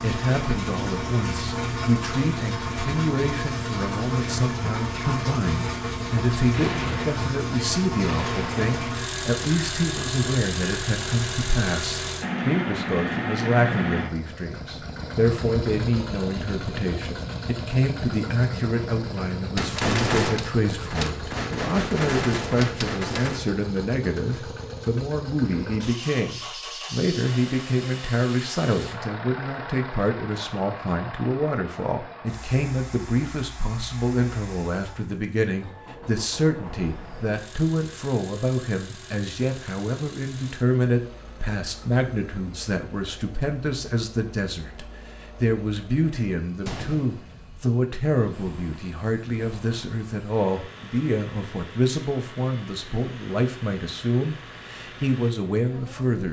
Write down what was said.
It happened all at once, retreat and continuation for a moment sometimes combined, and if he didn't definitely see the awful thing, at least he was aware that it had come to pass. Dream distortion is lacking in these dreams, therefore they need no interpretation. It came to the accurate outline of the spring they had traced for it. The oftener his question was answered in the negative, the more moody he became. Later he became entirely silent and would not take part in a small climb to a waterfall. It came at the briefest possible interval after the beginning, this certainty that to and fro about him, as yet however indeterminate, passed magnitudes that were stupendous as the desert. There was beauty in them too, though a terrible beauty hardly of this earth at all, be it of what visible form the spoken life might assume. He was aware of further